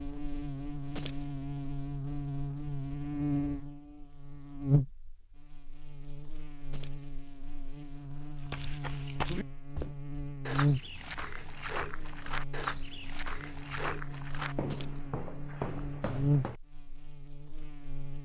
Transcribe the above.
(no speech)